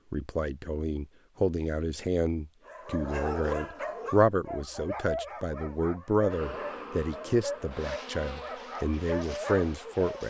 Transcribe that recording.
replied Toline, holding out his hand to Legrand. Robert was so touched by the word brother that he kissed the black child, and they were friends forever.